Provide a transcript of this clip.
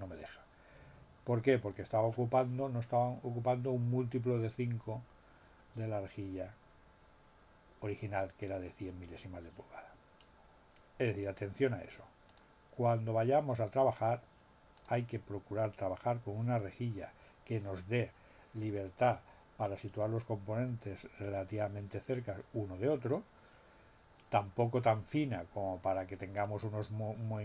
no me deja. ¿Por qué? Porque no estaba ocupando un múltiplo de 5 de la rejilla original, que era de 100 milésimas de pulgada. Es decir, atención a eso. Cuando vayamos a trabajar, hay que procurar trabajar con una rejilla que nos dé libertad para situar los componentes relativamente cerca uno de otro, tampoco tan fina como para que tengamos unos movimientos